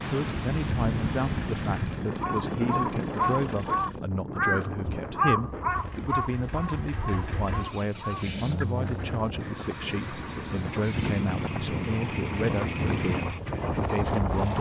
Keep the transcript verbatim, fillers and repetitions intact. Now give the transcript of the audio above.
could at any time undoubted the fact that it was he who kept the drover, and not the drover who kept him, it would have been abundantly proved by his way of taking undivided charge of the sick sheep when the drover came out and saw any of the redder appear, and gave him one